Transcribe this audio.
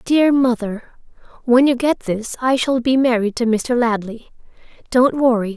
Dear Mother, when you get this, I shall be married to Mr. Ladley. Don't worry,